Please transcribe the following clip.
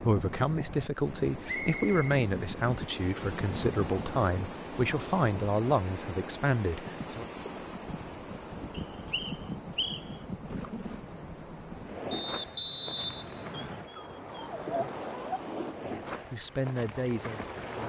To overcome this difficulty, if we remain at this altitude for a considerable time, we shall find that our lungs have expanded. Who spend their days